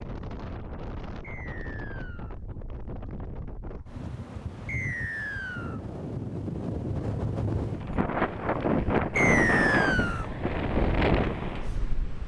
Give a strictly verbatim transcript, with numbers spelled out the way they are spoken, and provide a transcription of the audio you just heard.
(no speech)